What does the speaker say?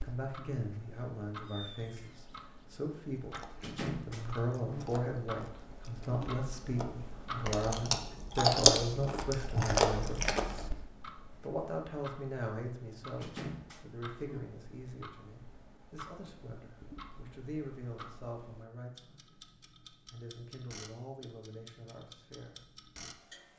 come back again to the outlines of our faces, so feeble that the curl of forehead white comes not less speedily into our eyes, therefore I was not swift in my remembrance. But what thou tellest me now aids me so, that the refiguring is easier to me. This other splendour, which to thee reveals itself on my right side, and is enkindled with all the illumination of our sphere,